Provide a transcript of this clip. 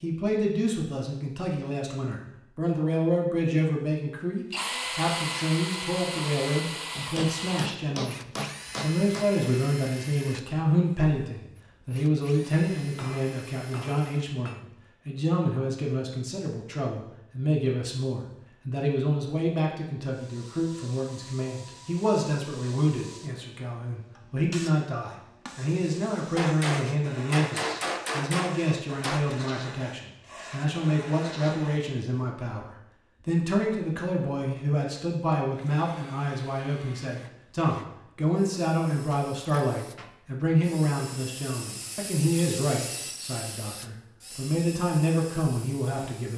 He played the deuce with us in Kentucky last winter. Burned the railroad bridge over Bacon Creek, captured trains, tore up the railroad, and played smash generally. From those letters we learned that his name was Calhoun Pennington, that he was a lieutenant in the command of Captain John H. Morgan, a gentleman who has given us considerable trouble and may give us more, and that he was on his way back to Kentucky to recruit for Morgan's command. He was desperately wounded, answered Calhoun, but he did not die, and he is now a prisoner in the hand of the Yankees. As my guest, you are entitled to my protection, and I shall make what reparation is in my power. Then turning to the colored boy who had stood by with mouth and eyes wide open, he said, Tom, go in the saddle and bridle Starlight, and bring him around to this gentleman. I reckon he is right, sighed the doctor, but may the time never come when he will have to give